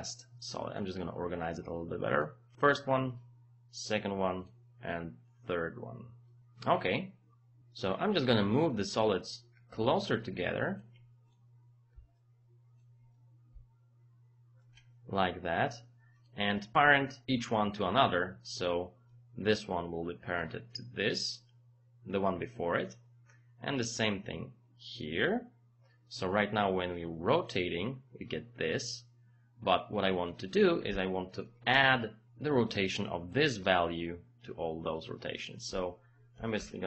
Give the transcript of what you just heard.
So I'm just going to organize it a little bit better. First one, second one, and third one. Okay, so I'm just going to move the solids closer together, like that, and parent each one to another. So this one will be parented to this, the one before it, and the same thing here. So right now when we're rotating, we get this. But what I want to do is I want to add the rotation of this value to all those rotations. So I'm basically going